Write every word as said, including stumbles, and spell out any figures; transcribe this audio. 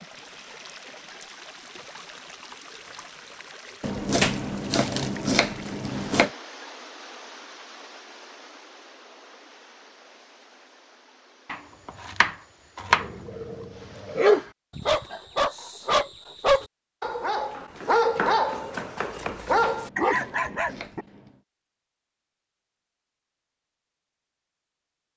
(no speech)